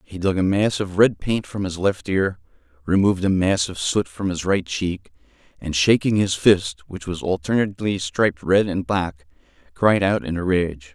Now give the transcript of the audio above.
He dug a mass of red paint from his left ear, removed a mass of soot from his right cheek, and shaking his fist, which was alternately striped red and black, cried out in a rage,